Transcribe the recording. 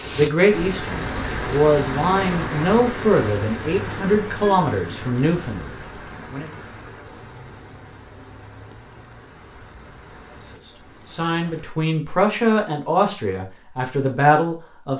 the great eastern was lying no further than 800 kilometers from Newfoundland when it signed between Prussia and Austria after the Battle of